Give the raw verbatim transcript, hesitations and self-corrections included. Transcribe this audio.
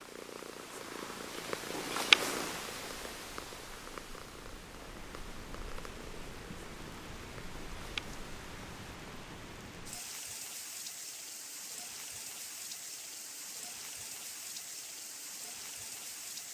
(no speech)